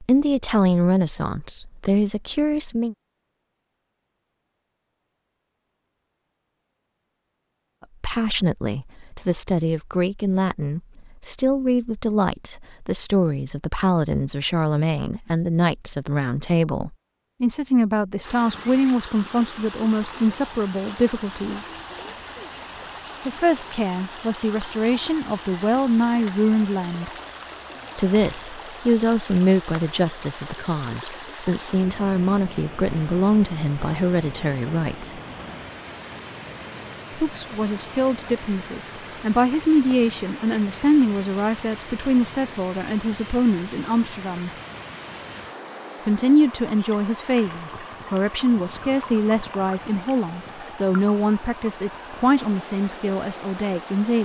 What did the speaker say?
In the Italian Renaissance, there is a curious mix passionately to the study of Greek and Latin, still read with delight the stories of the paladins of Charlemagne and the knights of the Round Table. In setting about this task, William was confronted with almost insuperable difficulties. His first care was the restoration of the well-nigh ruined land. To this, he was also moved by the justice of the cause, since the entire monarchy of Britain belonged to him by hereditary right. Hooks was a skilled diplomatist, and by his mediation an understanding was arrived at between the stadtholder and his opponent in Amsterdam. Continued to enjoy his favour. Corruption was scarcely less rife in Holland, though no one practiced it quite on the same scale as Oudijk in Zeeland.